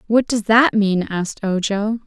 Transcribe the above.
What does that mean? Asked Ojo.